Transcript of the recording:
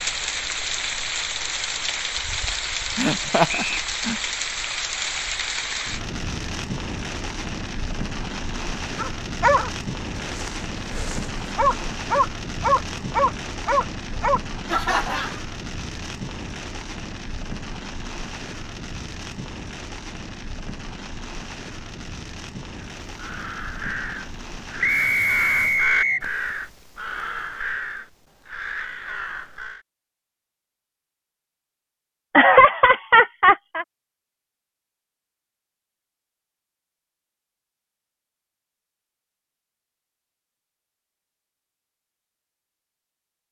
(no speech)